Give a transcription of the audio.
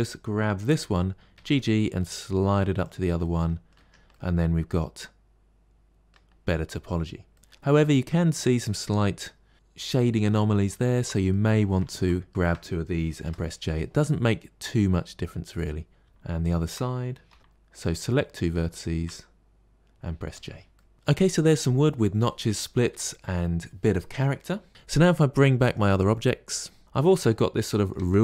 Just grab this one, GG, and slide it up to the other one, and then we've got better topology. However, you can see some slight shading anomalies there, so you may want to grab 2 of these and press J. It doesn't make too much difference really. And the other side, so select 2 vertices and press J. Okay, so there's some wood with notches, splits, and bit of character. So now if I bring back my other objects, I've also got this sort of